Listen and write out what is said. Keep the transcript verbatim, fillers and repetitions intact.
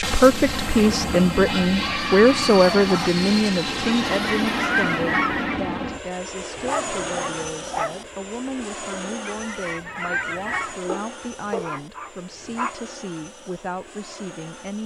perfect peace in Britain, wheresoever the dominion of King Edwin extended, that, as Estrella Rodeo said, a woman with her newborn babe might walk throughout the island from sea to sea without receiving any